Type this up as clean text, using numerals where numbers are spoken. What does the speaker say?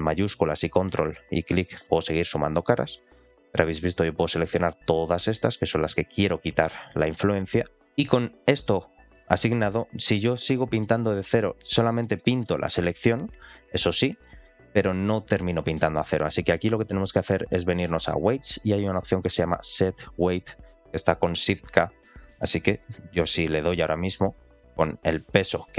mayúsculas y control y clic puedo seguir sumando caras. Pero habéis visto, yo puedo seleccionar todas estas, que son las que quiero quitar la influencia. Y con esto asignado, si yo sigo pintando de cero, solamente pinto la selección, eso sí, pero no termino pintando a cero. Así que aquí lo que tenemos que hacer es venirnos a Weights y hay una opción que se llama Set Weight, que está con Shift K. Así que yo si le doy ahora mismo con el peso que